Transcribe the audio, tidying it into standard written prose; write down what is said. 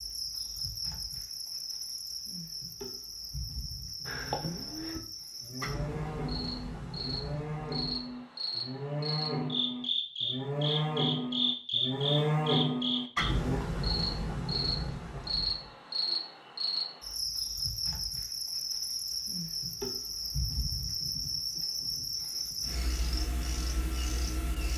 (no speech)